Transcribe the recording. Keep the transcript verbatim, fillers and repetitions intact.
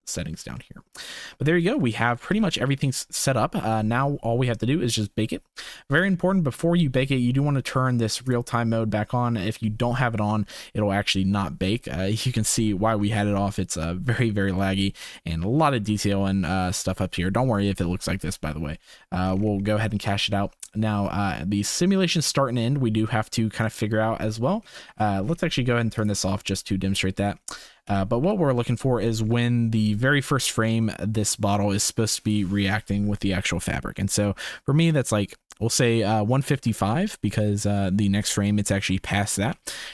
settings down here. But there you go. We have pretty much everything set up. Uh, now all we have to do is just bake it. Very important, before you bake it, you do want to turn this real-time mode back on. If you don't have it on, it'll actually not bake. Uh, you can see why we had it off. It's uh, very, very laggy and a lot of detail and uh, stuff up here. Don't worry if it looks like this, by the way. Uh, we'll go ahead and cache it out. Now, uh, the simulation start and end, we do have to kind of figure out as well. Uh, let's actually go ahead and turn this off just to demonstrate that. Uh, but what we're looking for is when the very first frame, this bottle is supposed to be reacting with the actual fabric. And so for me, that's like, we'll say uh, one fifty-five, because uh, the next frame, it's actually past that.